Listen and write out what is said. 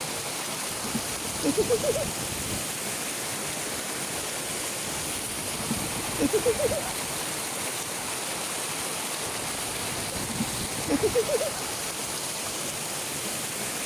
(no speech)